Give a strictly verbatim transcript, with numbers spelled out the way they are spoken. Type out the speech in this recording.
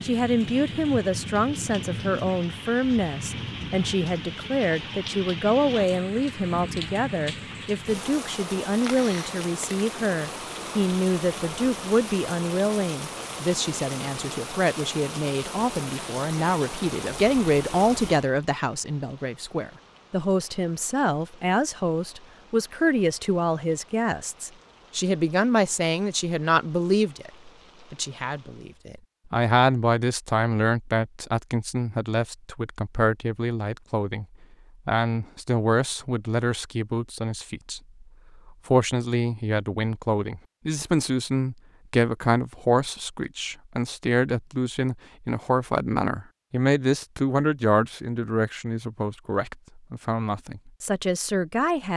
She had imbued him with a strong sense of her own firmness, and she had declared that she would go away and leave him altogether if the Duke should be unwilling to receive her. He knew that the Duke would be unwilling. This she said in answer to a threat which he had made often before and now repeated, of getting rid altogether of the house in Belgrave Square. The host himself, as host, was courteous to all his guests. She had begun by saying that she had not believed it, but she had believed it. I had by this time learned that Atkinson had left with comparatively light clothing, and, still worse, with leather ski boots on his feet. Fortunately, he had wind clothing. Missus Bensusan gave a kind of hoarse screech, and stared at Lucien in a horrified manner. He made this two hundred yards in the direction he supposed correct, and found nothing. Such as Sir Guy had.